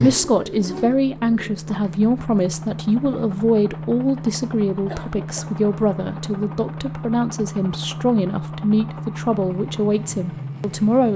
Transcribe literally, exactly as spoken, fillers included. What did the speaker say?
Miss Scott is very anxious to have your promise that you will avoid all disagreeable topics with your brother till the doctor pronounces him strong enough to meet the trouble which awaits him. Tomorrow